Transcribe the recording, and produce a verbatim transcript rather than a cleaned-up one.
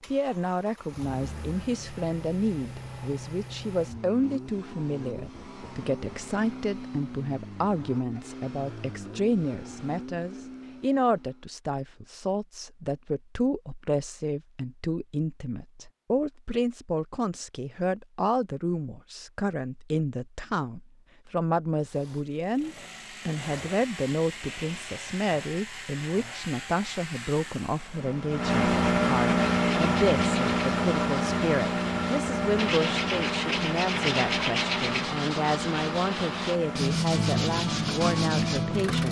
Pierre now recognized in his friend a need with which he was only too familiar, to get excited and to have arguments about extraneous matters in order to stifle thoughts that were too oppressive and too intimate. Old Prince Bolkonsky heard all the rumors current in the town from Mademoiselle Bourienne, and had read the note to Princess Mary in which Natasha had broken off her engagement with Karl. This is the critical spirit. Missus Wimbush thinks she can answer that question, and as my want of gaiety has at last worn out her patience,